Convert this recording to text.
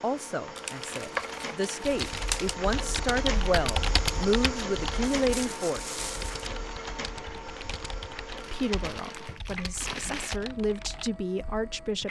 Also, I said, the state, if once started well, moves with accumulating force. Peterborough, but his successor lived to be Archbishop